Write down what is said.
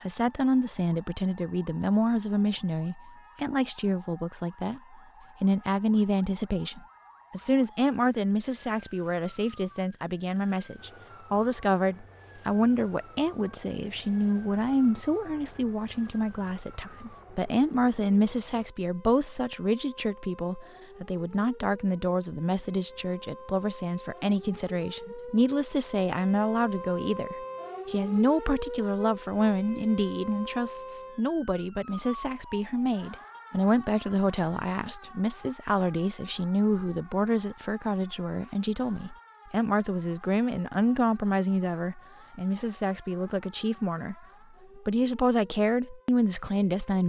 I sat down on the sand and pretended to read the Memoirs of a Missionary. Aunt likes cheerful books like that, in an agony of anticipation. As soon as Aunt Martha and Mrs. Saxby were at a safe distance, I began my message. All discovered. I wonder what Aunt would say if she knew what I am so earnestly watching through my glass at times. But Aunt Martha and Mrs. Saxby are both such rigid church people that they would not darken the doors of the Methodist Church at Plover Sands for any consideration. Needless to say, I am not allowed to go either. She has no particular love for women, indeed, and trusts nobody but Mrs. Saxby, her maid. When I went back to the hotel, I asked Mrs. Allardyce if she knew who the boarders at Fir Cottage were, and she told me. Aunt Martha was as grim and uncompromising as ever, and Mrs. Saxby looked like a chief mourner. But do you suppose I cared? When this clandestine